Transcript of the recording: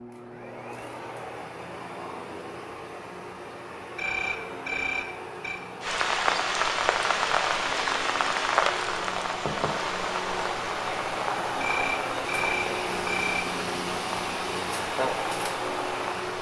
(no speech)